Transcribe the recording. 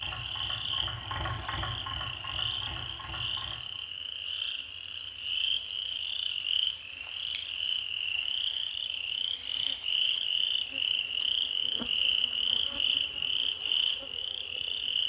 (no speech)